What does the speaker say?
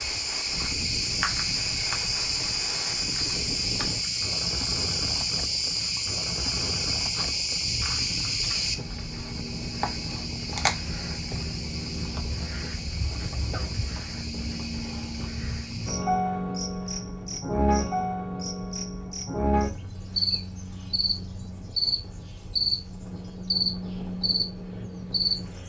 (no speech)